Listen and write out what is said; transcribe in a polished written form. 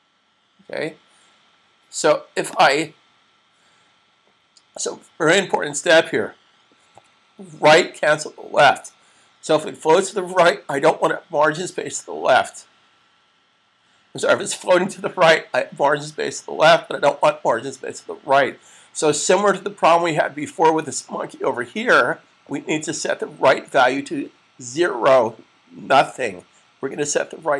Okay, so very important step here. Right cancel the left. So if it floats to the right, I don't want a margin space to the left. I'm sorry, if it's floating to the right, I have margin space to the left, but I don't want margin space to the right. So similar to the problem we had before with this monkey over here, we need to set the right value to 0, nothing. We're going to set the right